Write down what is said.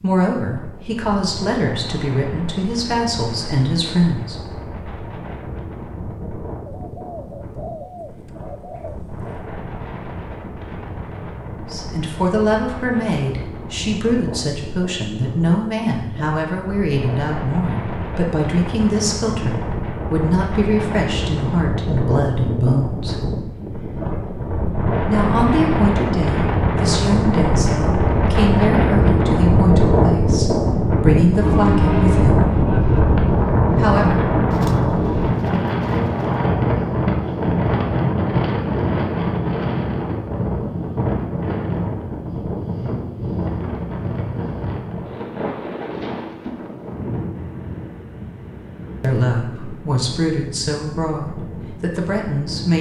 Moreover, he caused letters to be written to his vassals and his friends. And for the love of her maid, she brewed such a potion that no man, however wearied and outworn, but by drinking this philtre, would not be refreshed in heart and blood and bones. Now on the appointed day, this young damsel came very early to the appointed place, bringing the flagon with him. However, their love was fruited so broad that the Bretons made